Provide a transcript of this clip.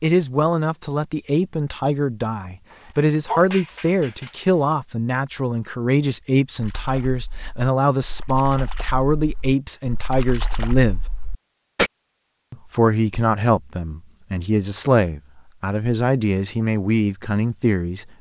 It is well enough to let the ape and tiger die, but it is hardly fair to kill off the natural and courageous apes and tigers and allow the spawn of cowardly apes and tigers to live. For he cannot help them, and he is a slave. Out of his ideas he may weave cunning theories,